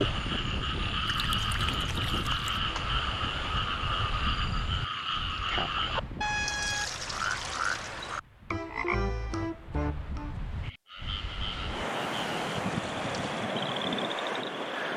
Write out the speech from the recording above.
(no speech)